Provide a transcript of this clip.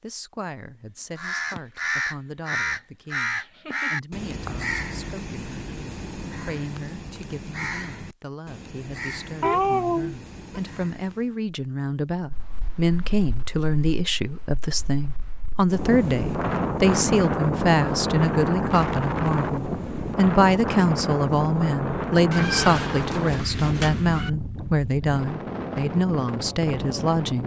This squire had set his heart upon the daughter of the King, and many a time had spoken her, praying her to give him again the love he had bestowed upon her. And from every region round about men came to learn the issue of this thing. On the third day they sealed them fast in a goodly coffin of marble, and by the counsel of all men laid them softly to rest on that mountain where they died. He made no long stay at his lodging,